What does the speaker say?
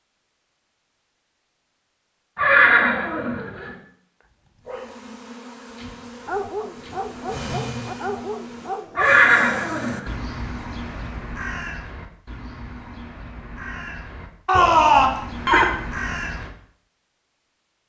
(no speech)